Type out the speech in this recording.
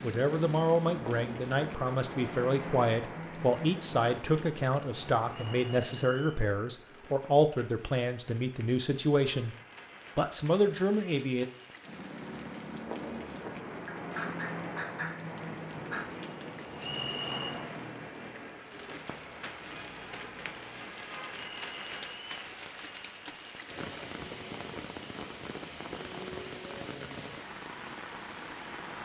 Whatever the morrow might bring, the night promised to be fairly quiet, while each side took account of stock and made necessary repairs, or altered their plans to meet the new situation. But some other German aviators